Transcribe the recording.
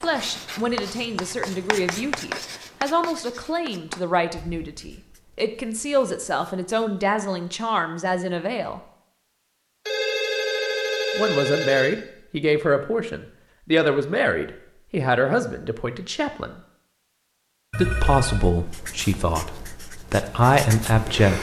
Flesh, when it attains a certain degree of beauty, has almost a claim to the right of nudity. It conceals itself in its own dazzling charms as in a veil. One was unmarried. He gave her a portion. The other was married. He had her husband appointed chaplain. Is it possible, she thought, that I am abject